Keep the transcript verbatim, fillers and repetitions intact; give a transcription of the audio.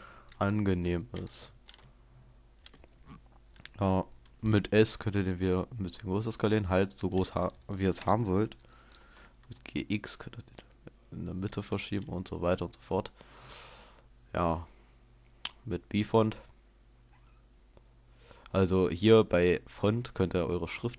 angenehm ist. Ja, mit S könntet ihr wieder ein bisschen größer skalieren, halt so groß, wie ihr es haben wollt. Mit G X könntet ihr in der Mitte verschieben und so weiter und so fort. Ja, mit B-Font. Also hier bei Font könnt ihr eure Schrift